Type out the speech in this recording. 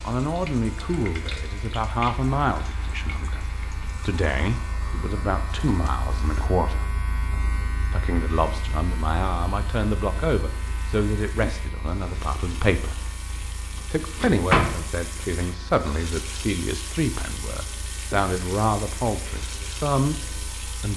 On an ordinarily cool day, it is about half a mile to Fishmonger. Today, it was about 2 miles and a quarter. Tucking the lobster under my arm, I turned the block over so that it rested on another part of the paper. 6 pennyworth, I said, feeling suddenly that Celia's 3 pennyworth sounded rather paltry. Some, and